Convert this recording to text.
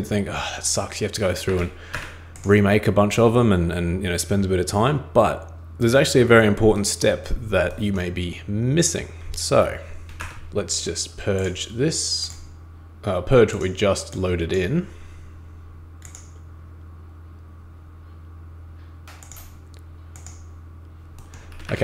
think, oh, that sucks, you have to go through and remake a bunch of them and you know, spend a bit of time. But there's actually a very important step that you may be missing. So let's just purge this, purge what we just loaded in.